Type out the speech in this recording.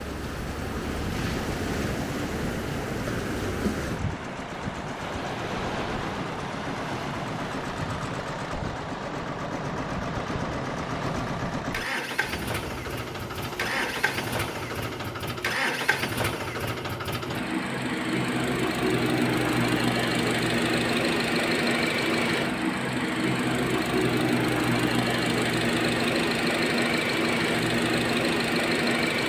(no speech)